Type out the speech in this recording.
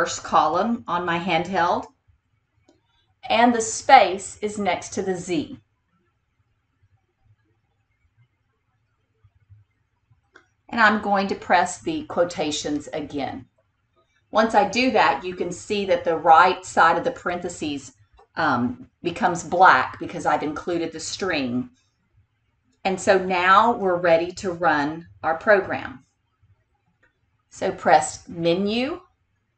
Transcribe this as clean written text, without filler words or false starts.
first column on my handheld, and the space is next to the Z. And I'm going to press the quotations again. Once I do that, you can see that the right side of the parentheses becomes black because I've included the string. And so now we're ready to run our program. So press Menu,